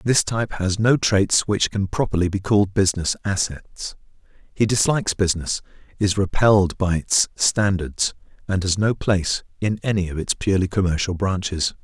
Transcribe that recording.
This type has no traits which can properly be called business assets. He dislikes business, is repelled by its standards, and has no place in any of its purely commercial branches.